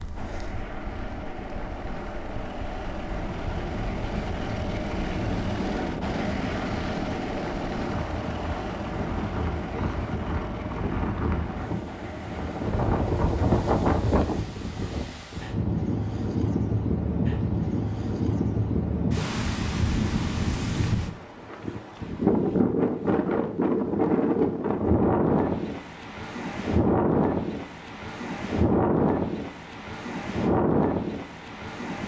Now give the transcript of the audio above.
(no speech)